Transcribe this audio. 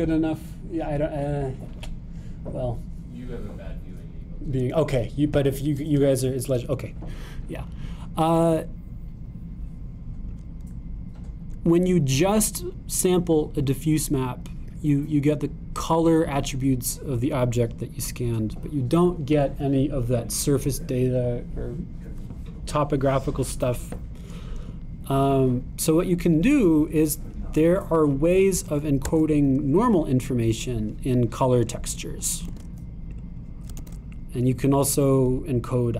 Good enough? Yeah, I don't. Well. You have a bad viewing. Being okay, but if you guys are, it's like okay, yeah. When you just sample a diffuse map, you get the color attributes of the object that you scanned, but you don't get any of that surface data or topographical stuff. So what you can do is there are ways of encoding normal information in color textures. And you can also encode